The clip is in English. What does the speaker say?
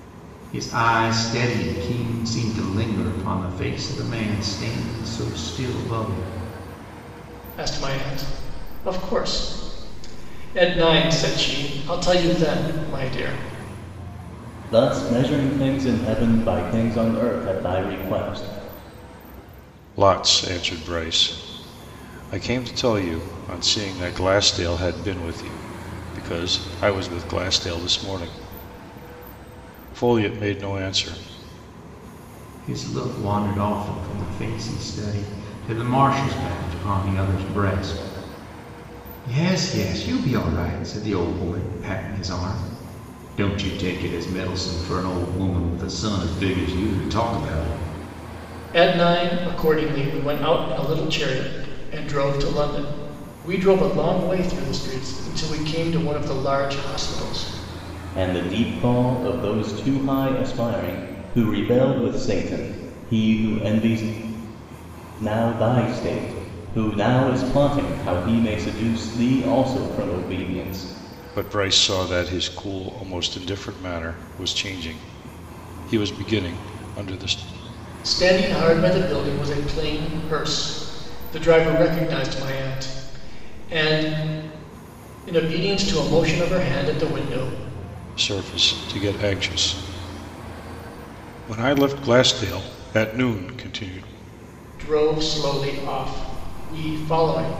His eyes, steady and keen, seemed to linger upon the face of the man standing so still above him. Asked my aunt. Of course. At 9, said she. I'll tell you then, my dear. Thus measuring things in heaven by things on earth at thy request. Lots, answered Bryce. I came to tell you on seeing that Glassdale had been with you, because I was with Glassdale this morning. Folliot made no answer. His look wandered often from the face he studied to the marshal's badge upon the other's breast. Yes, you'll be all right, said the old boy, patting his arm. Don't you take it as meddlesome for an old woman with a son as big as you to talk about it. At 9, accordingly, we went out in a little chariot and drove to London. We drove a long way through the streets until we came to one of the large hospitals. And the deep fall of those too high aspiring, who rebelled with Satan, he who envies now thy state, who now is plotting how he may seduce thee also from obedience. But Bryce saw that his cool, almost indifferent manner was changing. He was beginning, under the... Standing hard by the building was a plain hearse. The driver recognized my aunt, and, in obedience to a motion of her hand at the window, surface to get anxious. When I left Glassdale at noon, continued, drove slowly off, we following.